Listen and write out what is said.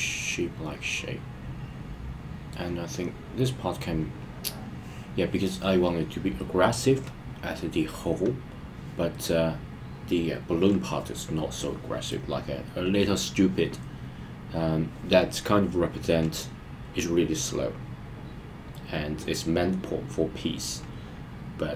sheep-like shape. And I think this part can, because I want it to be aggressive at the hole, but the balloon part is not so aggressive, like a little stupid. That kind of represent is really slow, and it's meant for peace.